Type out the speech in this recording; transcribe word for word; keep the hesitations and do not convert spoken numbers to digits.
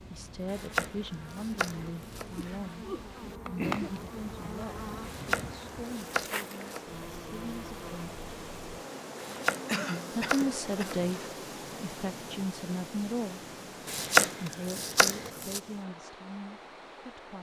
He stared at the vision wonderingly for long, and then he began to laugh with a strange series of things. Nothing was said of Dave. In fact, June said nothing at all, and Hale, still vaguely understanding, kept quiet.